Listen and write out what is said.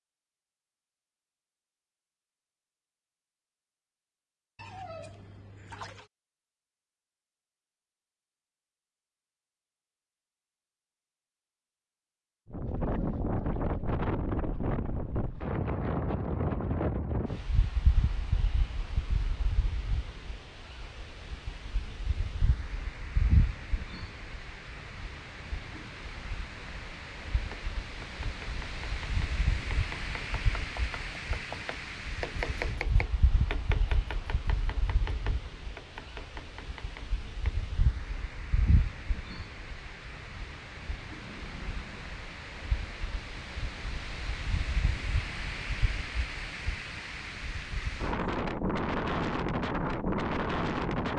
(no speech)